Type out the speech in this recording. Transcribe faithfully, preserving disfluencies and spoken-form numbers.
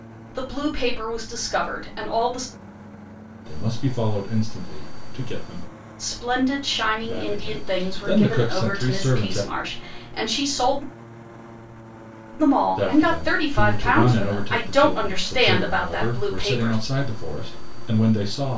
The blue paper was discovered, and all the... They must be followed instantly to get them. Splendid, shining Indian things were then given over to Miss Peasemarsh, and she sold them all that and got thirty-five pounds for them. I don't understand about that blue paper. Sitting outside the forest, and when they saw